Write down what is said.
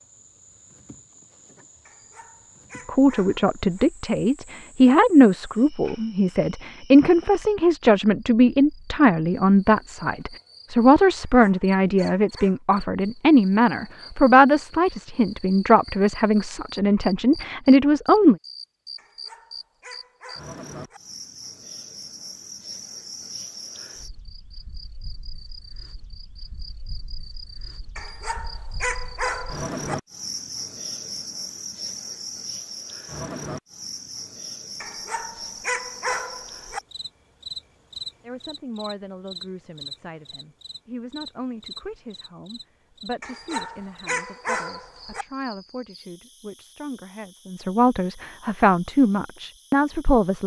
Coulter which ought to dictate, he had no scruple, he said, in confessing his judgment to be entirely on that side. Sir Walter spurned the idea of its being offered in any manner, forbade the slightest hint being dropped of his having such an intention, and it was only There was something more than a little gruesome in the sight of him. He was not only to quit his home, but to see it in the hands of others, a trial of fortitude which stronger heads than Sir Walter's have found too much. As for Pulvis